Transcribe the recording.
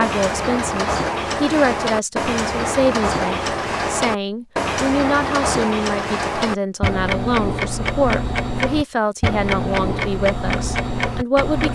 their expenses, he directed us to put into a savings bank, saying, we knew not how soon we might be dependent on that alone for support, for he felt he had not long to be with us, and what would become